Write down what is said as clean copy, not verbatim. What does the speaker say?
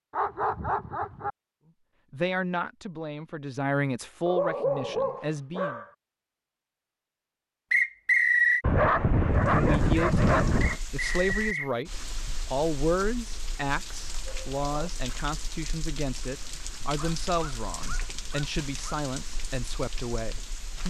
They are not to blame for desiring its full recognition as being. And we yield to them. If slavery is right, all words, acts, laws, and constitutions against it are themselves wrong, and should be silenced and swept away.